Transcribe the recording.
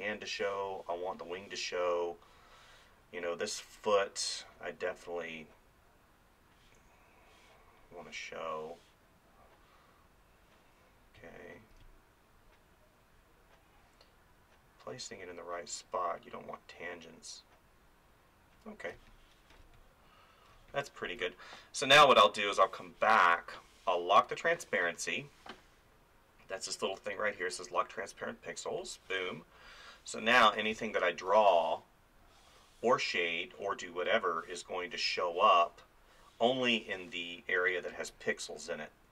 hand to show. I want the wing to show. You know, this foot, I definitely want to show. Okay. Placing it in the right spot. You don't want tangents. Okay. That's pretty good. So now what I'll do is I'll come back. I'll lock the transparency. That's this little thing right here. It says lock transparent pixels. Boom. So now anything that I draw or shade or do whatever is going to show up only in the area that has pixels in it.